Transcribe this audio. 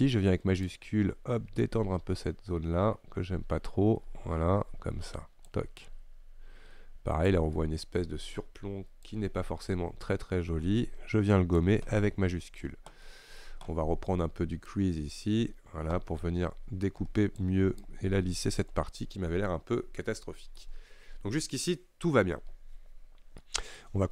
je viens avec majuscule, hop, détendre un peu cette zone-là, que j'aime pas trop. Voilà, comme ça. Toc. Pareil, là on voit une espèce de surplomb qui n'est pas forcément très très joli. Je viens le gommer avec majuscule. On va reprendre un peu du crease ici, voilà, pour venir découper mieux et la lisser cette partie qui m'avait l'air un peu catastrophique. Donc jusqu'ici, tout va bien. On va